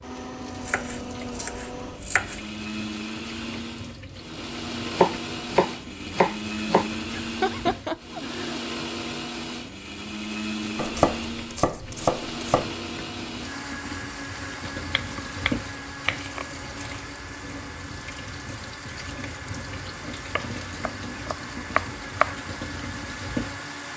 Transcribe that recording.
(no speech)